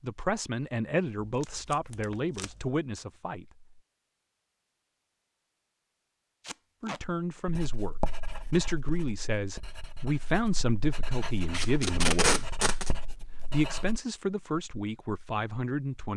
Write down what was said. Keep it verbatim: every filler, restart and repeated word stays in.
The pressman and editor both stopped their labors to witness a fight. Returned from his work. Mister Greeley says, "We found some difficulty in giving them away. The expenses for the first week were five hundred twenty